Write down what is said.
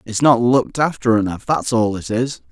It's not looked after enough, that's all it is.